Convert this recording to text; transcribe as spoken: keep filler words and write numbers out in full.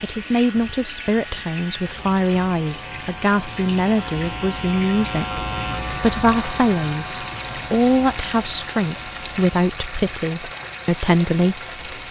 It is made not of spirit tones with fiery eyes, a ghastly melody of grisly music, but of our fellows, all that have strength without pity, or tenderly,